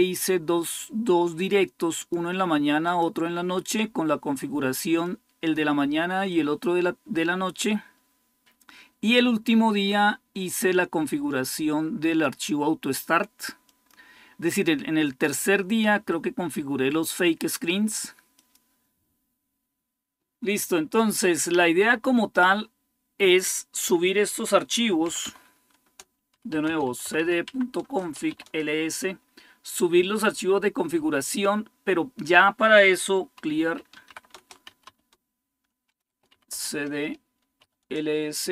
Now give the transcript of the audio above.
Hice dos directos, uno en la mañana, otro en la noche, con la configuración, el de la mañana y el otro de la noche. Y el último día hice la configuración del archivo AutoStart. Es decir, en el tercer día creo que configuré los fake screens. Listo, entonces la idea como tal es subir estos archivos. De nuevo, cd.config ls. Subir los archivos de configuración, pero ya para eso clear cd ls